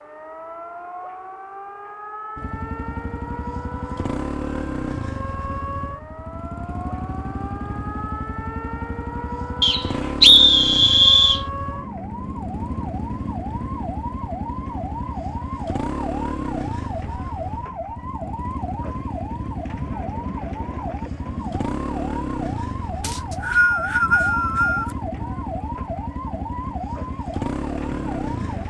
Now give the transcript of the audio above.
(no speech)